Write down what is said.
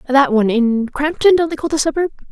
That one in Crampton, don't they call the suburb?